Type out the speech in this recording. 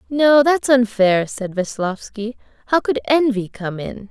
"No, that's unfair," said Veslovsky. "How could envy come in?"